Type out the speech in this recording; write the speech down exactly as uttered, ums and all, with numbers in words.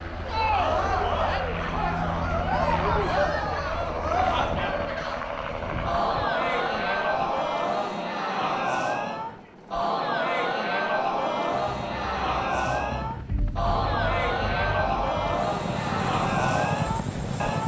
(no speech)